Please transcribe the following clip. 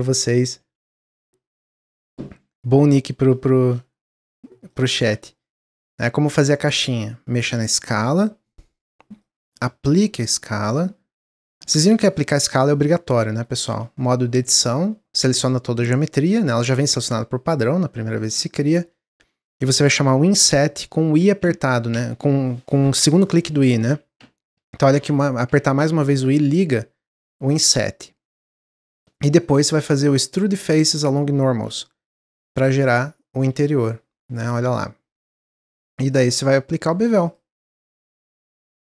vocês. Bom nick pro chat. Como fazer a caixinha? Mexa na escala. Aplique a escala. Vocês viram que aplicar a escala é obrigatório, né, pessoal? Modo de edição. Seleciona toda a geometria, né? Ela já vem selecionada por padrão na primeira vez que se cria. E você vai chamar o inset com o i apertado, né? Com o segundo clique do i, né? Então olha que apertar mais uma vez o i liga o inset. E depois você vai fazer o extrude faces along normals para gerar o interior, né? Olha lá. E daí você vai aplicar o bevel.